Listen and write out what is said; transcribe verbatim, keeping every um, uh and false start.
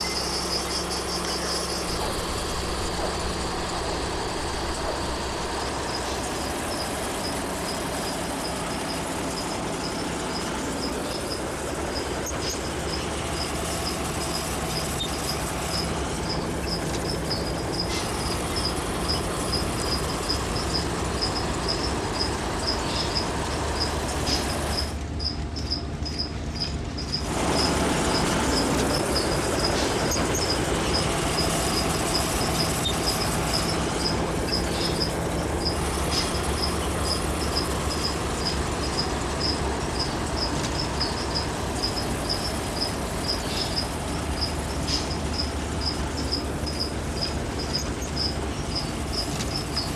(no speech)